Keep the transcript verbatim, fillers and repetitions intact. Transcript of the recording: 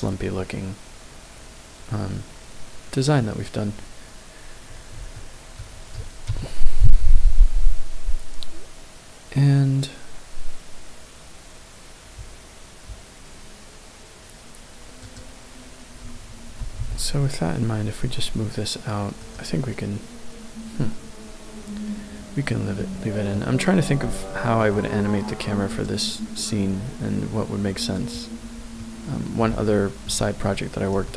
lumpy looking um, design that we've done. And so with that in mind, if we just move this out, I think we can hmm, we can leave it leave it in. I'm trying to think of how I would animate the camera for this scene and what would make sense. Um, one other side project that I worked